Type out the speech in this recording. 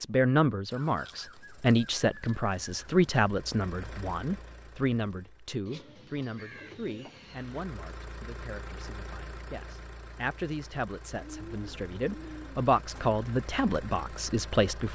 bear numbers or marks, and each set comprises 3 tablets numbered 1, 3 numbered 2, 3 numbered 3, and 1 marked for the character signifying guess. After these tablet sets have been distributed, a box called the tablet box is placed before